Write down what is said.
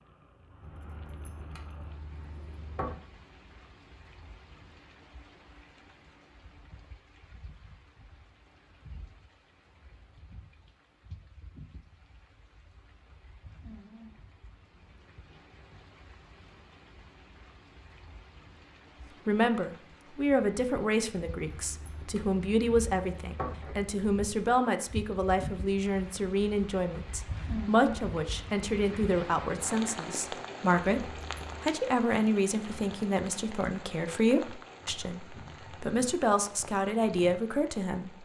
Remember, we are of a different race from the Greeks, to whom beauty was everything, and to whom Mr. Bell might speak of a life of leisure and serene enjoyment, much of which entered in through their outward senses. Margaret, had you ever any reason for thinking that Mr. Thornton cared for you? Question. But Mr. Bell's scouted idea recurred to him.